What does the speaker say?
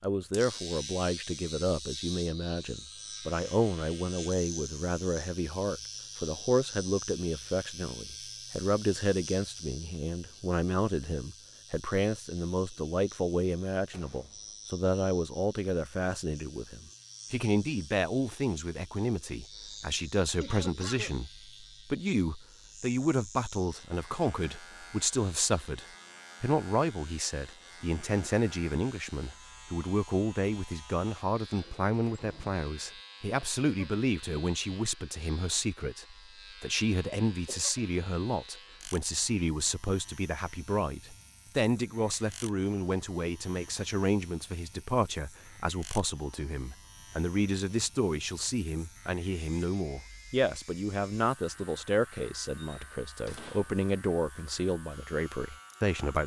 I was therefore obliged to give it up, as you may imagine, but I own I went away with rather a heavy heart, for the horse had looked at me affectionately, had rubbed his head against me, and, when I mounted him, had pranced in the most delightful way imaginable, so that I was altogether fascinated with him. She can indeed bear all things with equanimity, as she does her present position, but you, though you would have battled and have conquered, would still have suffered. Cannot rival, he said, the intense energy of an Englishman, who would work all day with his gun harder than ploughmen with their ploughs. He absolutely believed her when she whispered to him her secret, that she had envied Cecilia her lot when Cecilia was supposed to be the happy bride. Then Dick Ross left the room and went away to make such arrangements for his departure as were possible to him, and the readers of this story shall see him and hear him no more. Yes, but you have not this little staircase, said Monte Cristo, opening a door concealed by the drapery. Station about